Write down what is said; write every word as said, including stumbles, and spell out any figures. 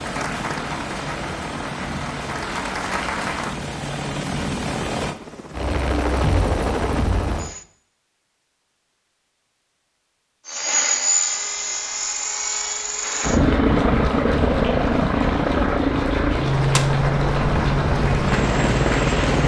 (no speech)